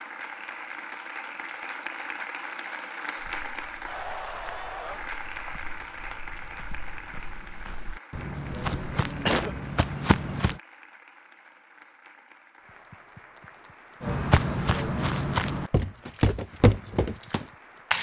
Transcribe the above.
(no speech)